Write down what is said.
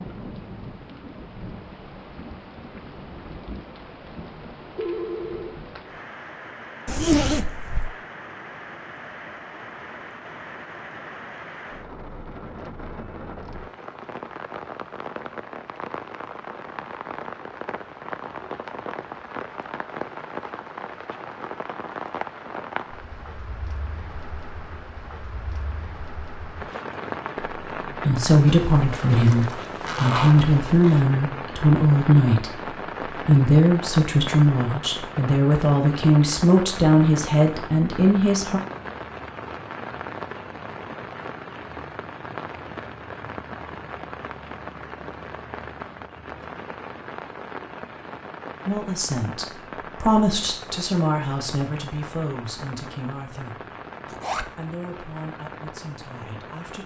And so we depart from him, and came to a fair manor, to an old knight. And there Sir Tristram lodged, and therewithal the king smote down his head, and in his heart assent, promised to Sir Marhaus never to be foes unto King Arthur. And thereupon at Whitsuntide, after